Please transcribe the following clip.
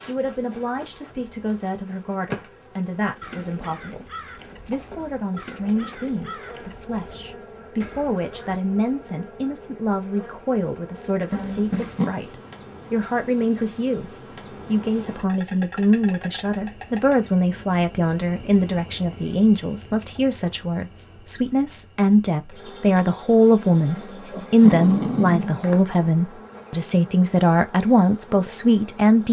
He would have been obliged to speak to Cosette of her garter, and that was impossible. This bordered on a strange theme, the flesh, before which that immense and innocent love recoiled with a sort of sacred fright. Your heart remains with you. You gaze upon it in the gloom with a shudder. The birds, when they fly up yonder, in the direction of the angels, must hear such words. Sweetness and depth, they are the whole of woman. In them lies the whole of heaven. To say things that are, at once, both sweet and deep